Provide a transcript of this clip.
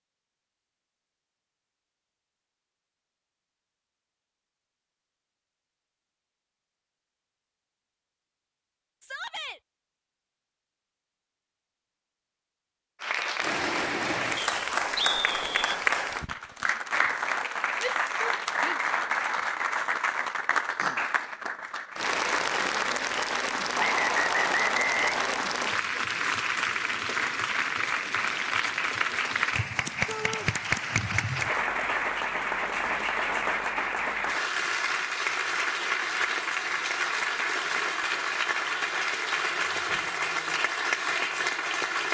(no speech)